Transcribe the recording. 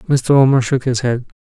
Mr. Omar shook his head.